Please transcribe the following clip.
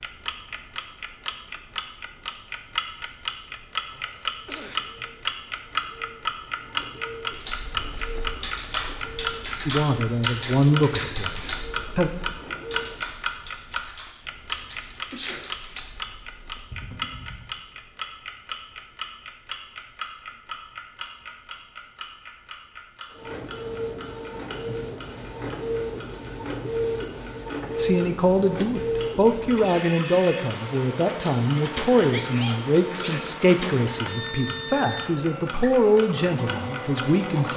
You don't have to have one look at it. See any call to do it. Both Kurgan and Dolokhov were at that time notorious among rakes and scapegraces of people. The fact is that the poor old gentleman, his weak and